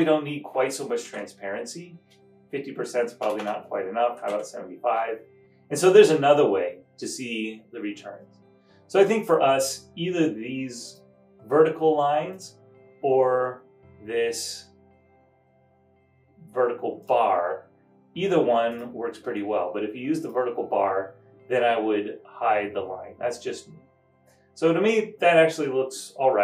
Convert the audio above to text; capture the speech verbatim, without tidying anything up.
We don't need quite so much transparency. fifty percent is probably not quite enough. How about seventy-five? And so there's another way to see the returns. So I think for us, either these vertical lines or this vertical bar, either one works pretty well. But if you use the vertical bar, then I would hide the line. That's just me. So to me, that actually looks all right.